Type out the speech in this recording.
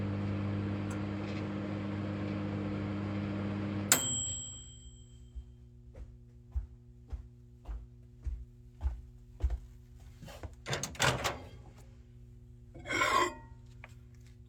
(no speech)